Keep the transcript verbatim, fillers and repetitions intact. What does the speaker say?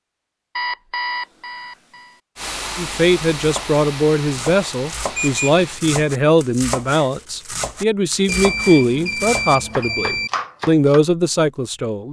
Fate had just brought aboard his vessel, whose life he had held in the balance. He had received me coolly, but hospitably, killing those of the cyclostole.